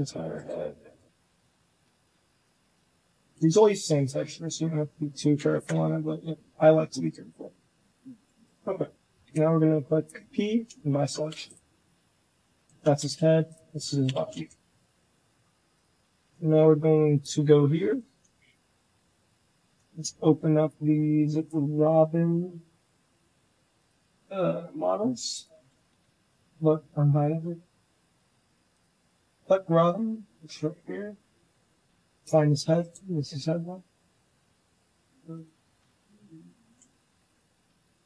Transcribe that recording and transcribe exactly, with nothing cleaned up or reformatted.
entire head. There's always same texture, so you don't have to be too careful on it, but yeah, I like to be careful. Okay, now we're going to put P in my selection. That's his head, this is his body. Now we're going to go here. Let's open up the Zip Robin uh, models. Look, I'm hiding it. Click Robin, it's right here. Find his head, this is his head one.